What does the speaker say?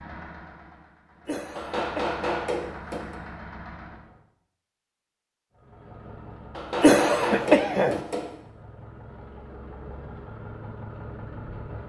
(no speech)